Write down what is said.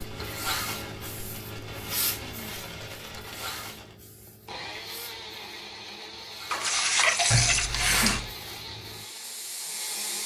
(no speech)